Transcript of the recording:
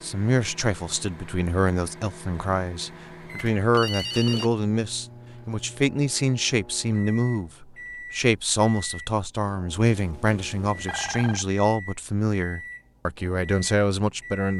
Some merest trifle stood between her and those elfin cries, between her and that thin golden mist in which faintly seen shapes seemed to move. Shapes almost of tossed arms, waving, brandishing objects strangely all but familiar. Mark you, I don't say I was much better in